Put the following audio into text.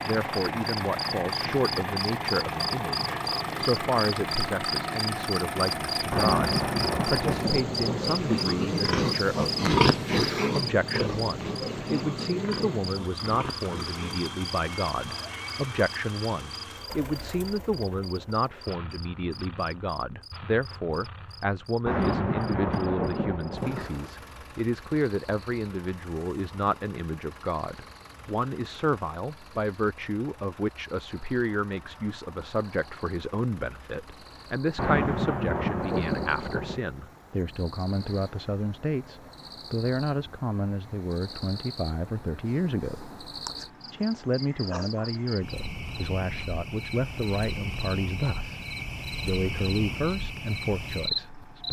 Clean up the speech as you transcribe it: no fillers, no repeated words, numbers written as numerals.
Therefore, even what falls short of the nature of an image, so far as it possesses any sort of likeness to God, participates in some degree in the nature of the image. Objection 1. It would seem that the woman was not formed immediately by God. Objection 1. It would seem that the woman was not formed immediately by God. Therefore, as woman is an individual of the human species, it is clear that every individual is not an image of God. One is servile, by virtue of which a superior makes use of a subject for his own benefit, and this kind of subjection began after sin. They are still common throughout the southern states, though they are not as common as they were 25 or 30 years ago. Chance led me to one about a year ago, his last shot, which left the right of parties thus: Billy Curlew first and fourth choice.